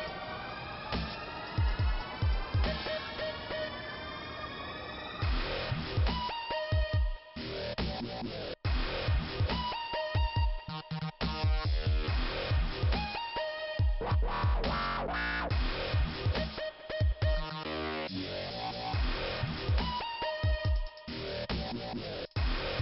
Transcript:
(no speech)